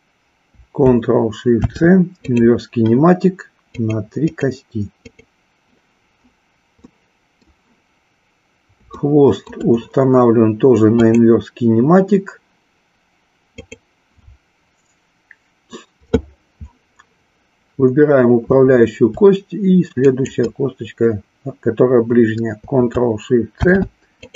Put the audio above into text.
Ctrl-Shift-C, Inverse Kinematic на 3 кости. Хвост устанавливаем тоже на Inverse Kinematic. Выбираем управляющую кость и следующая косточка, которая ближняя. Ctrl-Shift-C.